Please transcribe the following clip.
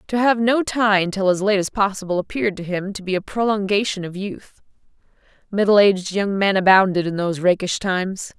To have no tie until as late as possible appeared to him to be a prolongation of youth. Middle-aged young men abounded in those rakish times.